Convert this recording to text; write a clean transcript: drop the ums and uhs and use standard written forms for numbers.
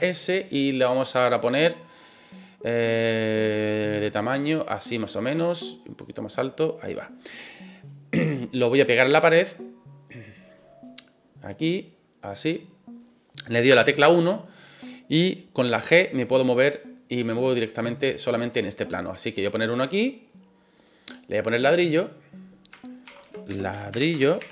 S y le vamos ahora a poner de tamaño así más o menos, un poquito más alto, ahí va. Lo voy a pegar en la pared, aquí, así. Le doy a la tecla 1 y con la G me puedo mover y me muevo directamente solamente en este plano. Así que voy a poner uno aquí, le voy a poner ladrillo,